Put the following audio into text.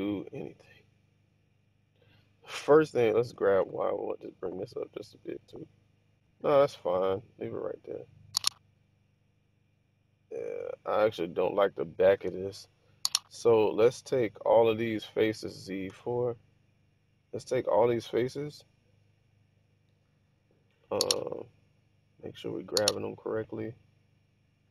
do anything. First thing, let's grab why I want to bring this up just a bit too. No, that's fine. Leave it right there. Yeah, I actually don't like the back of this. So let's take all of these faces, Z4. Let's take all these faces. Make sure we're grabbing them correctly.